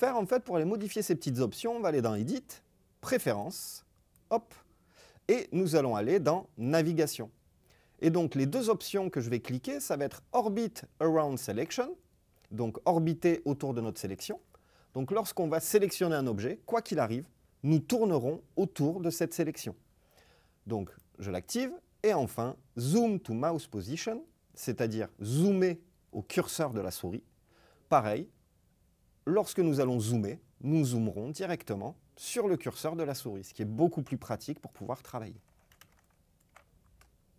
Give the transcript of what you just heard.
faire en fait pour aller modifier ces petites options, on va aller dans Edit, Préférences, hop, et nous allons aller dans Navigation. Et donc les deux options que je vais cliquer, ça va être Orbit Around Selection, donc orbiter autour de notre sélection. Donc lorsqu'on va sélectionner un objet, quoi qu'il arrive, nous tournerons autour de cette sélection. Donc je l'active. Et enfin, Zoom to Mouse Position, c'est-à-dire zoomer au curseur de la souris. Pareil, lorsque nous allons zoomer, nous zoomerons directement sur le curseur de la souris, ce qui est beaucoup plus pratique pour pouvoir travailler.